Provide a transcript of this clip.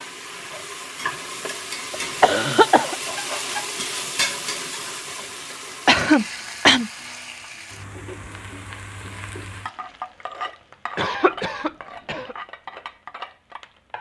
(no speech)